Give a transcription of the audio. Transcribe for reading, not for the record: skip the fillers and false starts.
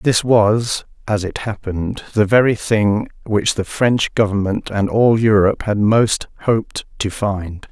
This was, as it happened, the very thing which the French government and all Europe had most hoped to find.